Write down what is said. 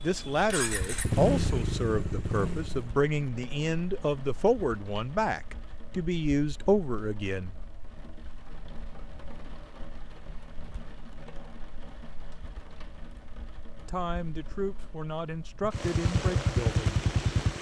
This latter rig also served the purpose of bringing the end of the forward one back to be used over again. Time the troops were not instructed in bridge building.